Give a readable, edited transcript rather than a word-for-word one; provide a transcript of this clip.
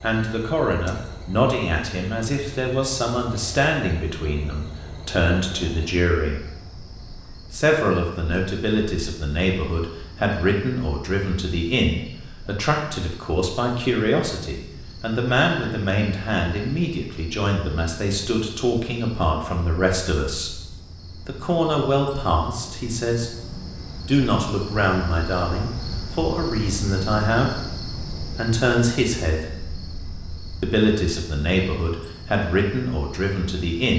and the coroner, nodding at him as if there was some understanding between them, turned to the jury. Several of the notabilities of the neighbourhood had ridden or driven to the inn, attracted of course by curiosity, and the man with the maimed hand immediately joined them as they stood talking apart from the rest of us. "The corner well past?" he says. "Do not look round, my darling, for a reason that I have," and turns his head. The notabilities of the neighbourhood had ridden or driven to the inn,